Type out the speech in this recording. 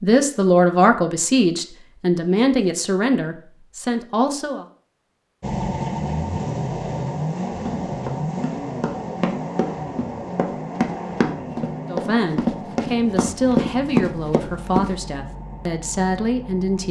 This the Lord of Arkle besieged, and demanding its surrender, sent also Dauphin came the still heavier blow of her father's death, dead sadly and in tears.